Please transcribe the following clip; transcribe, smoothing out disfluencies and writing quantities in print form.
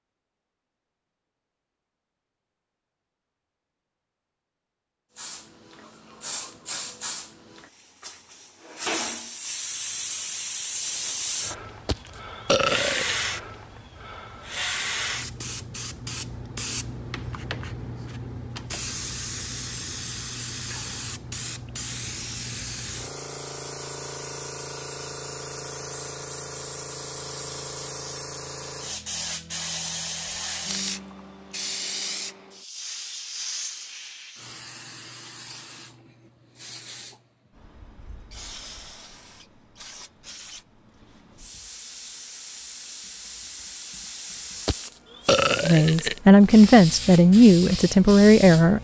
And I'm convinced that in you it's a temporary error